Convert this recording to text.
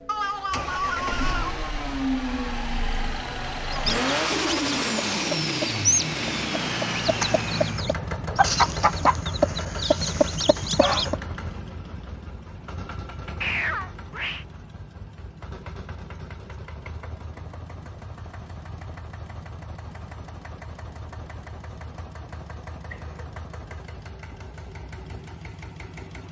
(no speech)